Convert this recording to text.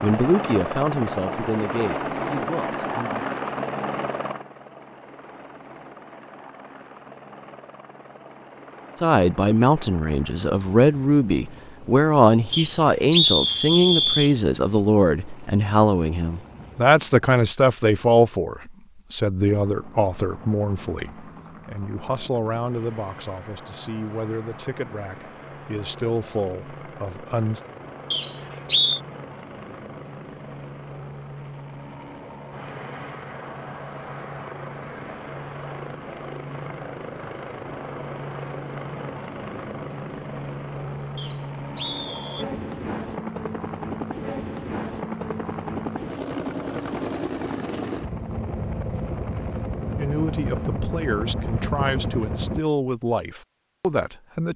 When Bulukiya found himself within the gate, he looked and beside by mountain ranges of red ruby, whereon he saw angels singing the praises of the Lord and hallowing him. "That's the kind of stuff they fall for," said the other author mournfully. And you hustle around to the box office to see whether the ticket rack is still full of ingenuity of the players contrives to instill with life that, and the